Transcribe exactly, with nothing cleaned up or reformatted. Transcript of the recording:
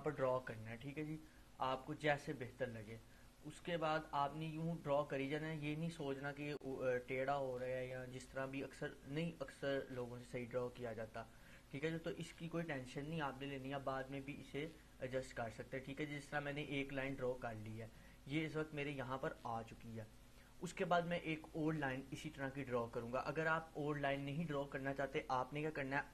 पर ड्रॉ करना है, ठीक है जी, आपको जैसे बेहतर लगे। उसके बाद आपने यूं ड्रॉ करी जाना है, ये नहीं सोचना कि टेढ़ा हो रहा है या जिस तरह भी अक्सर नहीं अक्सर लोगों से सही ड्रॉ किया जाता, ठीक है जी। तो इसकी कोई टेंशन नहीं आपने लेनी है, बाद में भी इसे एडजस्ट कर सकते हैं, ठीक है। जिस तरह मैंने एक लाइन ड्रॉ कर ली है, ये इस वक्त मेरे यहाँ पर आ चुकी है। उसके बाद मैं एक और लाइन इसी तरह की ड्रॉ करूँगा। अगर आप और लाइन नहीं ड्रॉ करना चाहते, आपने क्या करना है,